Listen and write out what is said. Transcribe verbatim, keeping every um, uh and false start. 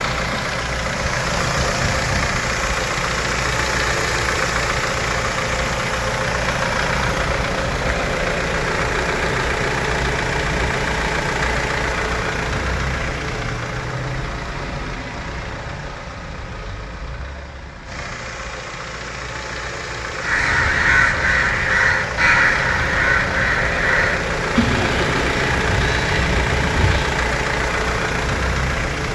(no speech)